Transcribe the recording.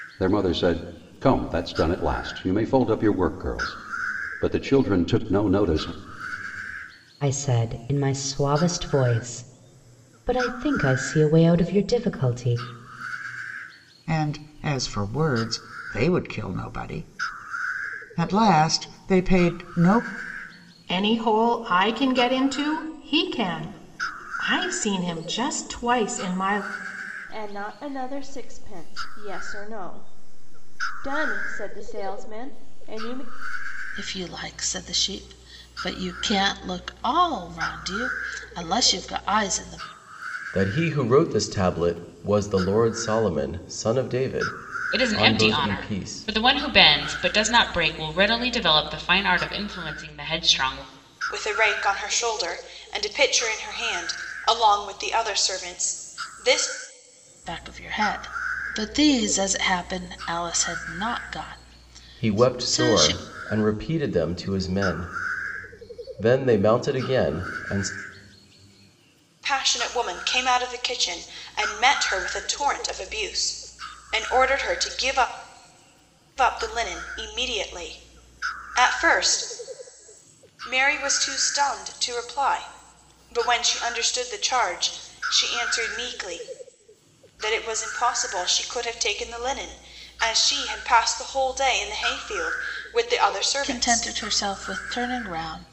Their mother said, "Come, that's done at last. You may fold up your work, girls." But the children took no notice. I said in my suavest voice, "But I think I see a way out of your difficulty." And as for words, they would kill nobody. At last, they paid no... Any hole I can get into, he can. I've seen him just twice in my... And not another sixpence, yes or no. "Done," said the salesman, "and you may..." "If you like," said the sheep, "but you can't look all round you, unless you've got eyes in them." That he who wrote this tablet was the Lord Solomon, son of David. It is an empty honor, for the one who bends but does not break will readily develop the fine art of influencing the headstrong. With a rake on her shoulder and a pitcher in her hand, along with the other servants, this back of your head. But these, as it happened, Alice had not got. He wept sore, and repeated them to his men. Then they mounted again, and... Passionate woman came out of the kitchen and met her with a torrent of abuse, and ordered her to give up the linen immediately. At first, Mary was too stunned to reply, but when she understood the charge, she answered meekly that it was impossible she could have taken the linen, as she had passed the whole day in the hayfield with the other servants. Contented herself with turning round